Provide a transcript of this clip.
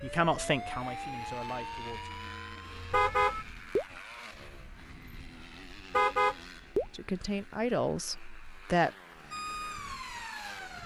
You cannot think how my feelings are alive towards you. To contain idols that